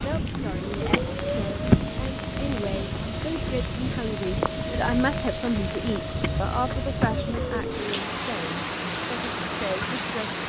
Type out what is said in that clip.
Nope, sorry, I think so. Anyway, I'm feeling pretty hungry, and I must have something to eat. After the fashion of acting and saying, let us say, just